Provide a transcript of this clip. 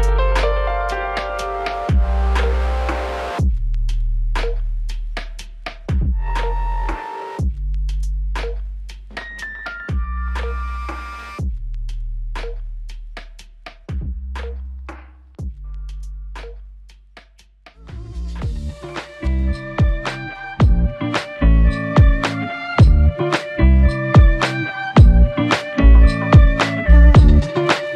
(no speech)